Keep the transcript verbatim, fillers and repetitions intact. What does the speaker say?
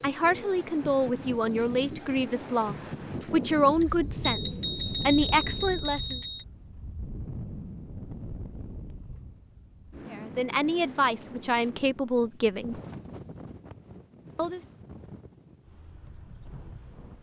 I heartily condole with you on your late grievous loss, which your own good sense, and the excellent lessons than any advice which I am capable of giving.